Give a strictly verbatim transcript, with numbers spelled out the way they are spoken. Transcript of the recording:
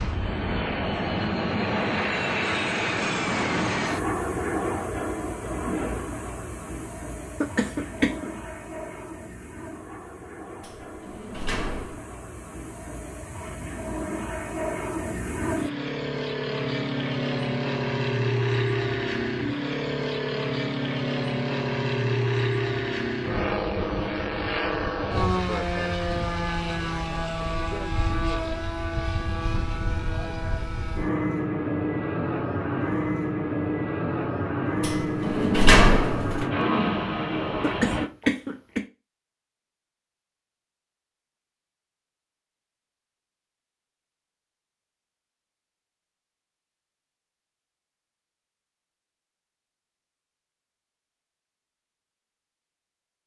(no speech)